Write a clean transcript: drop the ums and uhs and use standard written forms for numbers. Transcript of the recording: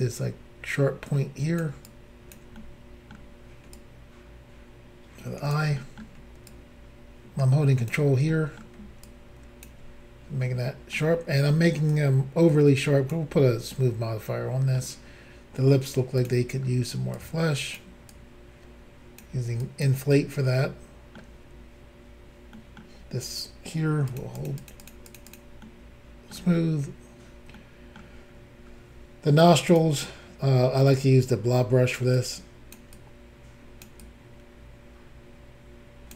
this like sharp point here for the eye. I'm holding control here, making that sharp, and I'm making them overly sharp. We'll put a smooth modifier on this. The lips look like they could use some more flesh. Using inflate for that. This here will hold smooth. The nostrils, I like to use the blob brush for this.